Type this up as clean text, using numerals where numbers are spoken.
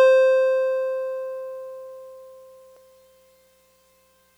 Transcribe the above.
(no speech)